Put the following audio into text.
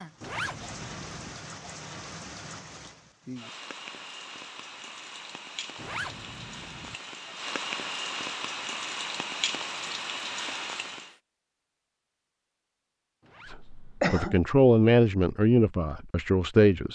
But the control and management are unified. Industrial stages.